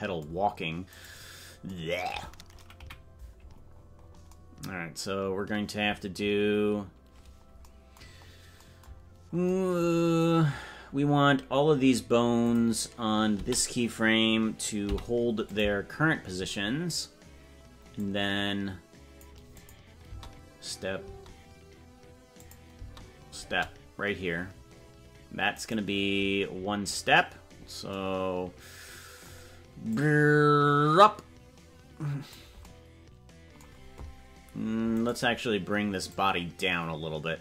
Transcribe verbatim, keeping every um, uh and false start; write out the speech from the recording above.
pedal walking. Yeah. Alright, so we're going to have to do... Uh, we want all of these bones on this keyframe to hold their current positions. And then... Step. Step. Right here. That's going to be one step. So... Up. Mm, let's actually bring this body down a little bit.